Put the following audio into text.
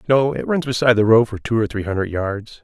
No, it runs beside the road for 200 or 300 yards.